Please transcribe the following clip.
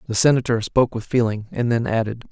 The senator spoke with feeling and then added,